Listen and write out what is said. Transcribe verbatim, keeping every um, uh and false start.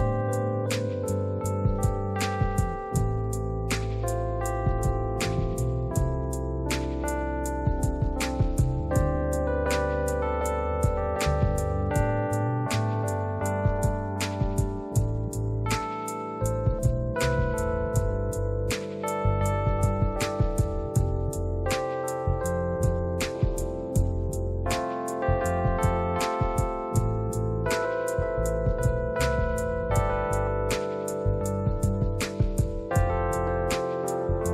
(no speech)